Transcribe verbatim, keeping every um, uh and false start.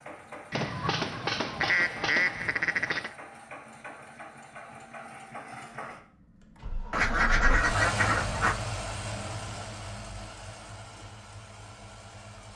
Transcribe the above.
(no speech)